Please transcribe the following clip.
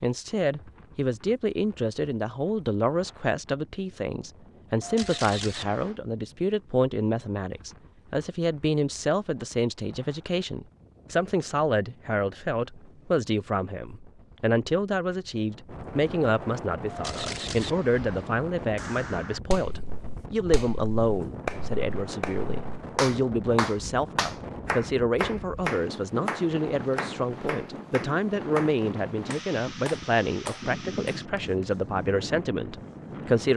Instead, he was deeply interested in the whole dolorous quest of the tea things, and sympathized with Harold on the disputed point in mathematics, as if he had been himself at the same stage of education. Something solid, Harold felt, was due from him, and until that was achieved, making up must not be thought of, in order that the final effect might not be spoiled. "You leave him alone," said Edward severely, "or you'll be blowing yourself up." Consideration for others was not usually Edward's strong point. The time that remained had been taken up by the planning of practical expressions of the popular sentiment.